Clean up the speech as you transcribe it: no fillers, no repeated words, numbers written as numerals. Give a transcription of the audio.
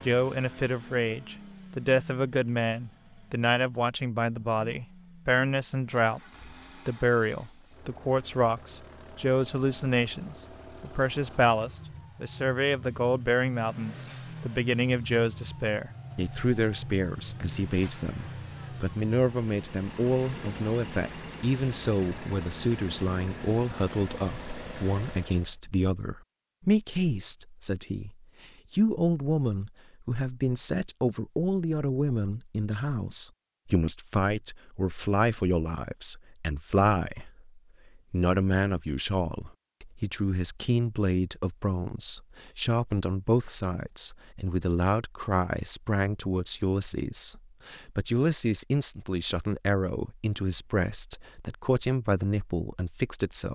Joe in a fit of rage. The death of a good man. The night of watching by the body. Barrenness and drought. The burial. The quartz rocks. Joe's hallucinations. The precious ballast. The survey of the gold-bearing mountains. The beginning of Joe's despair. They threw their spears as he bade them, but Minerva made them all of no effect. Even so were the suitors lying all huddled up, one against the other. "Make haste," said he, "you old woman, who have been set over all the other women in the house. You must fight or fly for your lives, and fly. Not a man of you shall." He drew his keen blade of bronze, sharpened on both sides, and with a loud cry sprang towards Ulysses. But Ulysses instantly shot an arrow into his breast that caught him by the nipple and fixed itself